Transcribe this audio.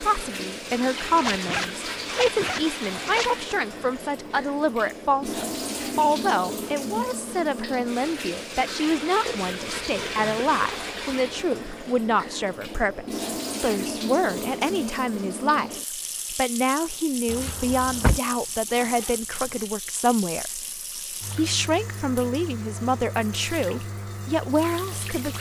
Possibly, in her calmer moments, Mrs. Eastman might have shrunk from such a deliberate falsehood, although it was said of her in Lynnfield that she was not one to stick at a lie when the truth would not serve her purpose. Those were at any time in his life, but now he knew beyond doubt that there had been crooked work somewhere. He shrank from believing his mother untrue, yet where else could the